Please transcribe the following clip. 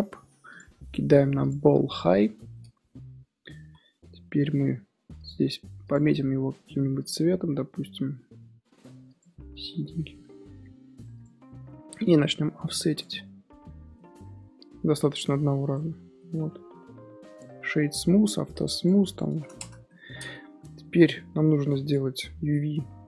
Кидаем на ball high. Теперь мы здесь пометим его каким-нибудь цветом, допустим, синеньким. И начнем офсетить. Достаточно одного раза. Вот. Shade Smooth, Auto Smooth. Там. Теперь нам нужно сделать UV